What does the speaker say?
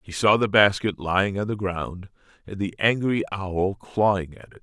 He saw the basket lying on the ground, and the angry owl clawing at it.